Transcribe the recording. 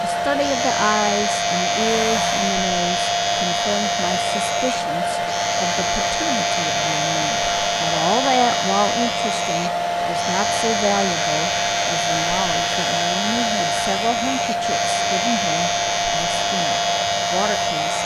Study of the eyes and ears and the nose confirmed my suspicions of the paternity of my name. But all that, while interesting, was not so valuable as the knowledge that Naomi had several handkerchiefs given him as watercress